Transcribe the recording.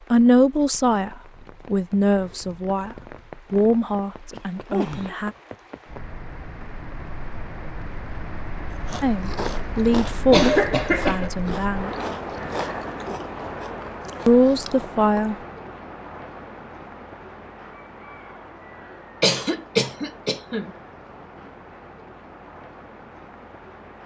A noble sire, with nerves of wire, warm heart and open hand, lead forth the phantom band, draws the fire.